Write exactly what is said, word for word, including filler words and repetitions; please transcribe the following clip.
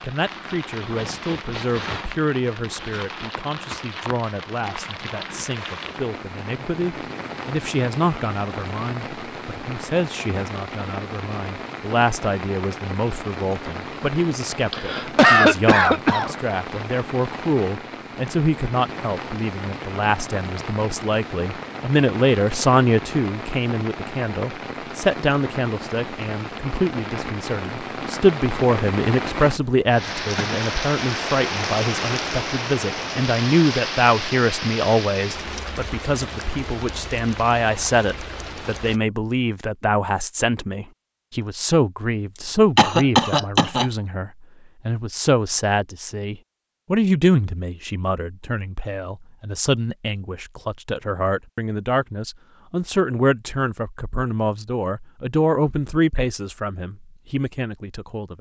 Can that creature who has still preserved the purity of her spirit be consciously drawn at last into that sink of filth and iniquity? And if she has not gone out of her mind? But who says she has not gone out of her mind? The last idea was the most revolting. But he was a skeptic. He was young, abstract, and therefore cruel, and so he could not help believing that the last end was the most likely. A minute later, Sónya, too, came in with the candle, set down the candlestick, and, completely disconcerted, stood before him inexpressibly agitated and apparently frightened by his unexpected visit. "And I knew that thou hearest me always, but because of the people which stand by I said it, that they may believe that thou hast sent me." He was so grieved, so grieved at my refusing her, and it was so sad to see. "What are you doing to me?" she muttered, turning pale, and a sudden anguish clutched at her heart. In the darkness, uncertain where to turn for Kapernaumov's door, a door opened three paces from him. He mechanically took hold of it.